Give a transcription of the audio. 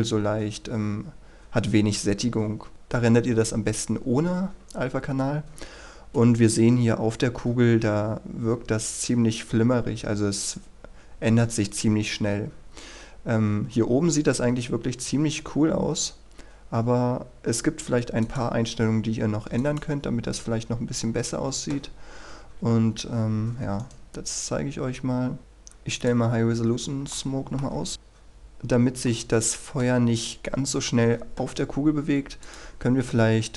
so leicht, hat wenig Sättigung. Da rendert ihr das am besten ohne Alpha-Kanal. Und wir sehen hier auf der Kugel, da wirkt das ziemlich flimmerig, also es ändert sich ziemlich schnell. Hier oben sieht das eigentlich wirklich ziemlich cool aus, aber es gibt vielleicht ein paar Einstellungen, die ihr noch ändern könnt, damit das vielleicht noch ein bisschen besser aussieht. Und ja, das zeige ich euch mal. Ich stelle mal High Resolution Smoke nochmal aus. Damit sich das Feuer nicht ganz so schnell auf der Kugel bewegt, können wir vielleicht